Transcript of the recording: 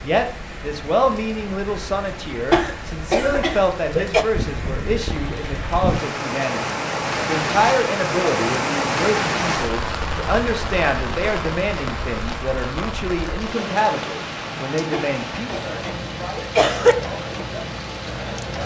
Yet, this well-meaning little sonneteer sincerely felt that his verses were issued in the cause of humanity. The entire inability of these worthy people to understand that they are demanding things that are mutually incompatible when they demand peace.